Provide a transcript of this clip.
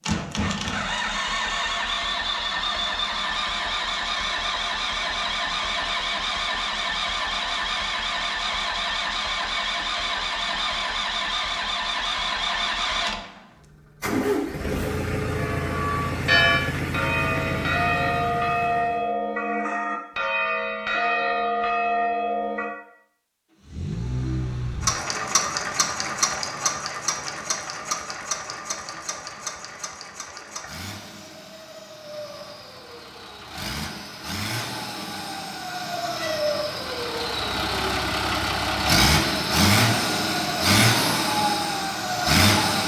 (no speech)